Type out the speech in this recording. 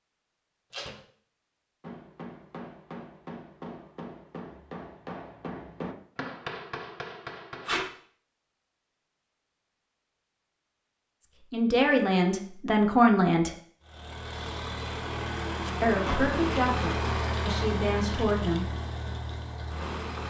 In Dairyland, then Cornland. You're a perfect doctor, as she advanced toward him.